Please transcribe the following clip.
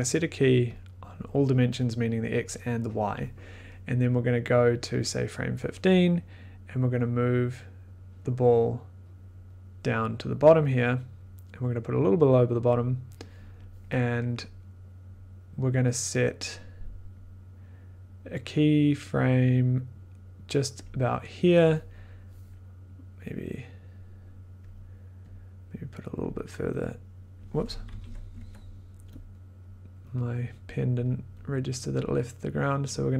I set a key on all dimensions, meaning the X and the Y, and then we're going to go to, say, frame 15, and we're going to move the ball down to the bottom here, and we're going to put a little bit over the bottom, and we're going to set a keyframe just about here, maybe put a little bit further. Whoops, my pen didn't register that it left the ground, so we're going